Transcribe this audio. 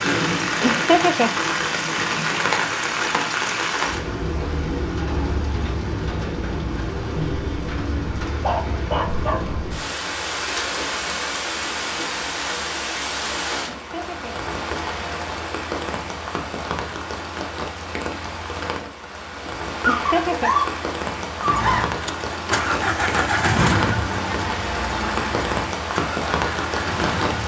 (no speech)